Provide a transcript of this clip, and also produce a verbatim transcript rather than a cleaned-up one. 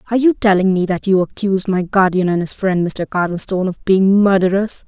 Are you telling me that you accused my guardian and his friend Mister Cardlestone of being murderers?